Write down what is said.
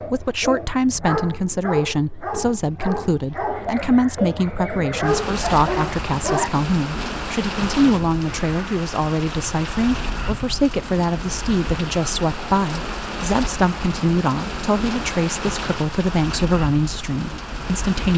with but short time spent in consideration, so Zeb concluded, and commenced making preparations for a stalk after Cassius Calhoun. Should he continue along the trail he was already deciphering, or forsake it for that of the steed that had just swept by? Zeb Stump continued on, till he had traced this cripple to the banks of a running stream. Instantaneously